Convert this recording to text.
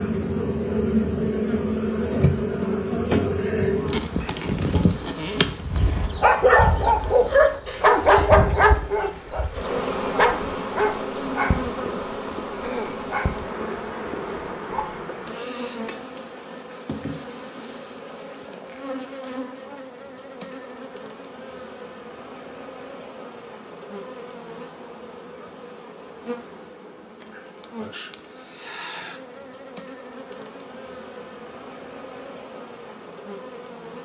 (no speech)